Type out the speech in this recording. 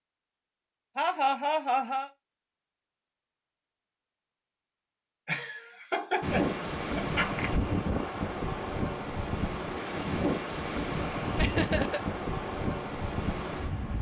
Ha ha ha ha ha.